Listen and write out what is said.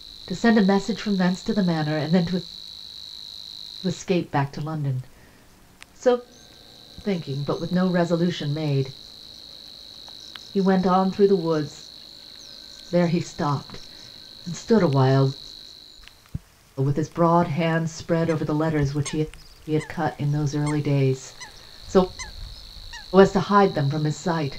to send a message from thence to the manor, and then to escape back to London. So, thinking, but with no resolution made, he went on through the woods. There he stopped, and stood a while, with his broad hands spread over the letters which he had cut in those early days, so as to hide them from his sight.